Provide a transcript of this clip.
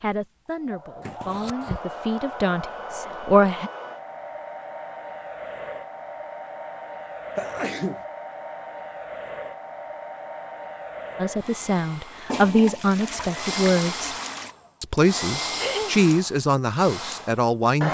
Had a thunderbolt fallen at the feet of Dantes, or a at the sound of these unexpected words. Places, cheese is on the house at all wine